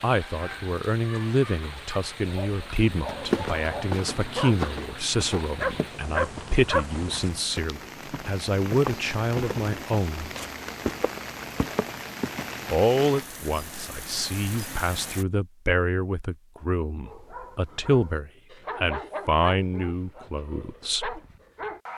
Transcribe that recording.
I thought you were earning a living in Tuscany or Piedmont by acting as Facchino or Cicero, and I pitied you sincerely, as I would a child of my own. All at once I see you pass through the barrier with a groom, a tilbury, and fine new clothes.